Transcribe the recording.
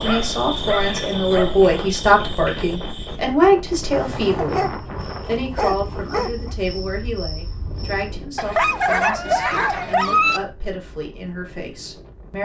When he saw Florence and the little boy, he stopped barking and wagged his tail feebly. Then he crawled from under the table where he lay, dragged himself to Florence's feet, and looked up pitifully in her face.